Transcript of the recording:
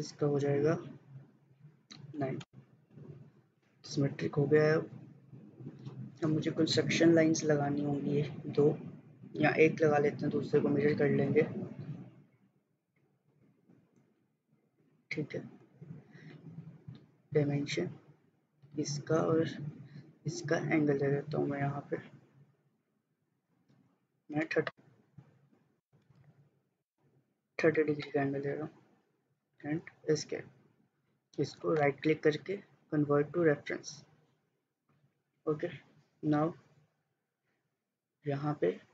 इसका हो जाएगा 9। सिमेट्रिक हो गया है। अब मुझे कंस्ट्रक्शन लाइंस लगानी होंगी 2 या 1 लगा लेते हैं, दूसरे को मेजर कर लेंगे। ठीक है, डायमेंशन इसका और इसका एंगल दे देता हूँ मैं यहाँ पे, मैं 30 डिग्री का एंगल दे रहा हूँ। एंड इसको राइट क्लिक करके convert to reference. Okay, now यहाँ पे